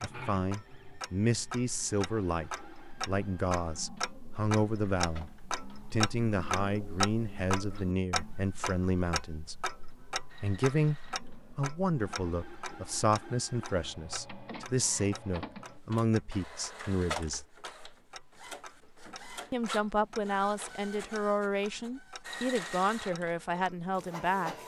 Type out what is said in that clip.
A fine, misty silver light, like gauze, hung over the valley, tinting the high green heads of the near and friendly mountains, and giving a wonderful look of softness and freshness to this safe nook among the peaks and ridges. Him jump up when Alice ended her oration. He'd have gone to her if I hadn't held him back.